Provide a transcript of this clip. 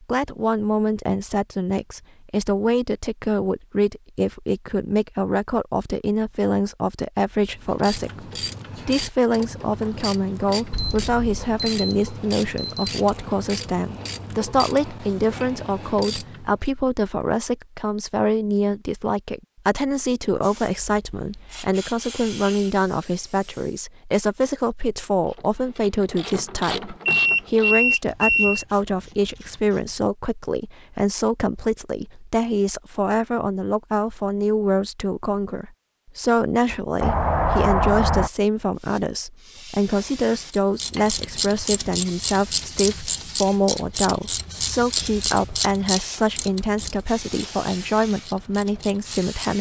glad one moment and sad the next, is the way the ticker would read if it could make a record of the inner feelings of the average Thoracic. These feelings often come and go without his having the least notion of what causes them. The stolid, indifferent, or cold are people the Thoracic comes very near disliking. A tendency to over-excitement and the consequent running down of his batteries is a physical pitfall often fatal to this type. He wrings the utmost out of each experience so quickly and so completely that he is forever on the lookout for new worlds to conquer. So naturally, he enjoys the same from others, and considers those less expressive than himself stiff, formal, or dull. So keyed up and has such intense capacity for enjoyment of many things simultaneously.